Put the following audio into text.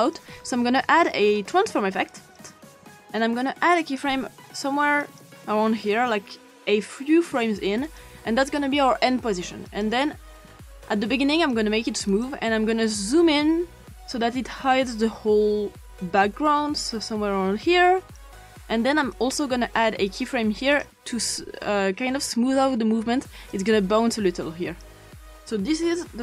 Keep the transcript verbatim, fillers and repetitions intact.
So I'm gonna add a transform effect, and I'm gonna add a keyframe somewhere around here, like a few frames in, and that's gonna be our end position. And then at the beginning I'm gonna make it smooth, and I'm gonna zoom in so that it hides the whole background, so somewhere around here. And then I'm also gonna add a keyframe here to uh, kind of smooth out the movement. It's gonna bounce a little here. So this is the